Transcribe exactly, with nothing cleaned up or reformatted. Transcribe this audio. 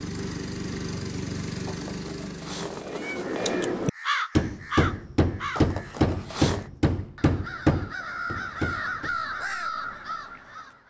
(no speech)